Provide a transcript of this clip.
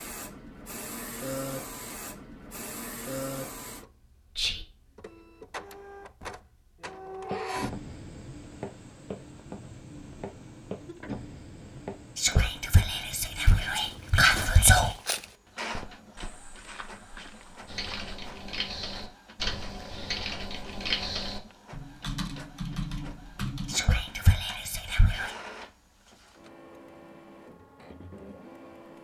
(no speech)